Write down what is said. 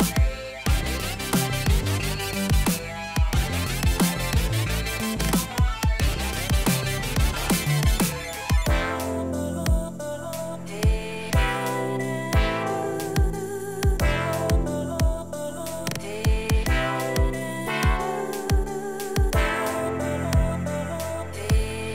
(no speech)